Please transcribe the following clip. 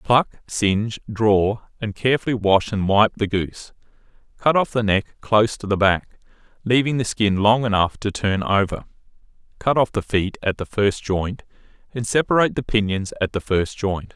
Pluck, singe, draw, and carefully wash and wipe the goose. Cut off the neck close to the back, leaving the skin long enough to turn over. Cut off the feet at the first joint and separate the pinions at the first joint.